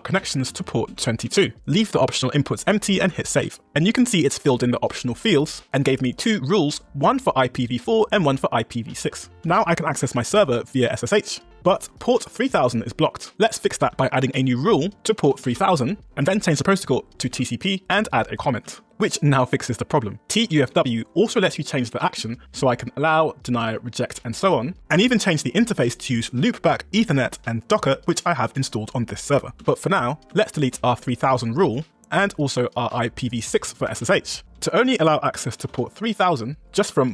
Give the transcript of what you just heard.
connections to port 22. Leave the optional inputs empty and hit save. And you can see it's filled in the optional fields and gave me 2 rules, one for IPv4 and one for IPv6. Now I can access my server via SSH. But port 3000 is blocked. Let's fix that by adding a new rule to port 3000 and then change the protocol to TCP and add a comment, which now fixes the problem. TUFW also lets you change the action, so I can allow, deny, reject, and so on, and even change the interface to use loopback, Ethernet, and Docker, which I have installed on this server. But for now, let's delete our 3000 rule and also our IPv6 for SSH to only allow access to port 3000 just from